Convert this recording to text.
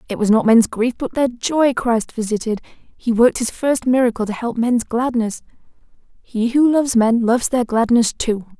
It was not men's grief, but their joy Christ visited. He worked his first miracle to help men's gladness. He who loves men loves their gladness too.